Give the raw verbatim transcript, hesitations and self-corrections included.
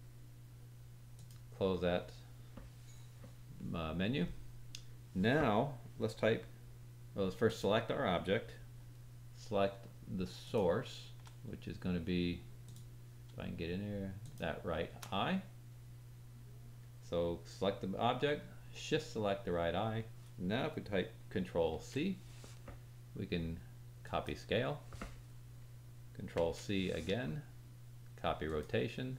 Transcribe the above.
Close that uh, menu. Now let's type, well, let's first select our object, select the source, which is going to be, if I can get in there, that right eye. So select the object, shift select the right eye. Now if we type Control C, we can copy scale. Control C again, copy rotation.